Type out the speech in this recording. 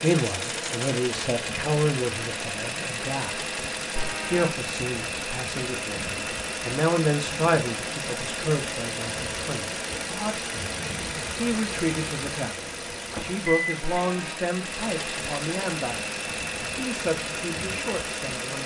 Meanwhile, the ladies sat cowering over the fire and laughed. Fearful scenes passing before him, and now and then striving to keep up his courage by example of Clement. Watchful, he retreated to the cabin. She broke his long-stemmed pipes upon the andiron. He substituted her short-stemmed one